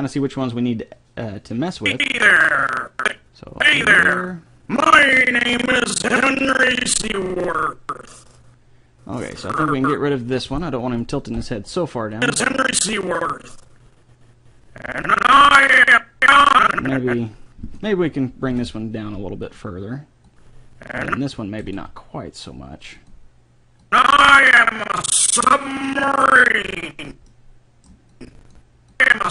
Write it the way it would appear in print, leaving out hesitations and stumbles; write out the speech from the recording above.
to see which ones we need to mess with. Hey there! So, hey there! My name is Henry Seaworth. Okay, so I think we can get rid of this one. I don't want him tilting his head so far down. It's Henry Seaworth. And I am... Maybe we can bring this one down a little bit further. And this one maybe not quite so much. I am a submarine.